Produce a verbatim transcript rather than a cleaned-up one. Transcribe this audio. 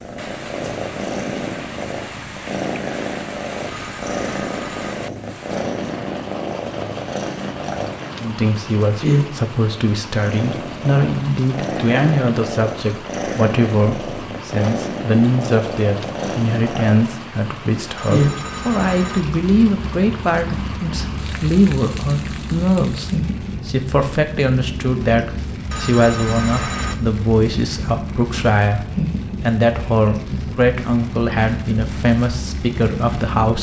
Think she was supposed to be studying. Now indeed to any other subject whatever, since the needs of their inheritance had reached her. For I to believe a great part of its liver or nerves. She perfectly understood that she was one of the Boyces of Brookshire, and that her great uncle had been a famous Speaker of the House.